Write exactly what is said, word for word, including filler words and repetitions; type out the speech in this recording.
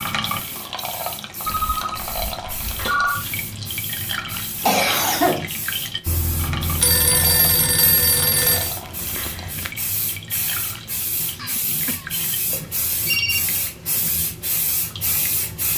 (no speech)